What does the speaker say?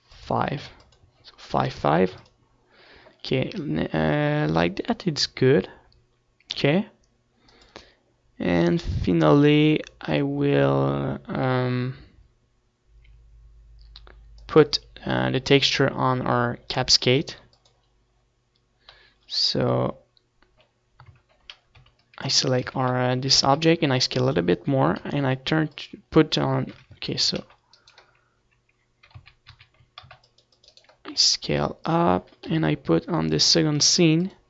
5. So 5, 5. Okay, like that it's good. Okay. And finally I will put the texture on our capscade. So I select our this object and I scale a little bit more and I put on, okay, so I scale up and I put on the second scene